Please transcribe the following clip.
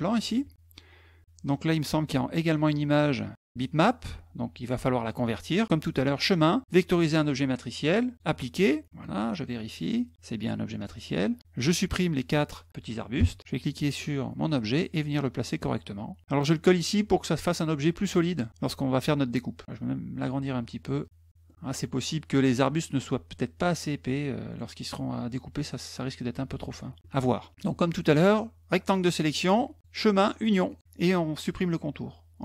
plan ici. Donc là, il me semble qu'il y a également une image bitmap, donc il va falloir la convertir. Comme tout à l'heure, chemin, vectoriser un objet matriciel, appliquer, voilà, je vérifie, c'est bien un objet matriciel. Je supprime les 4 petits arbustes, je vais cliquer sur mon objet et venir le placer correctement. Alors je le colle ici pour que ça fasse un objet plus solide lorsqu'on va faire notre découpe. Je vais même l'agrandir un petit peu. Ah, c'est possible que les arbustes ne soient peut-être pas assez épais, lorsqu'ils seront à découper, ça risque d'être un peu trop fin. À voir. Donc comme tout à l'heure, rectangle de sélection, chemin, union, et on supprime le contour.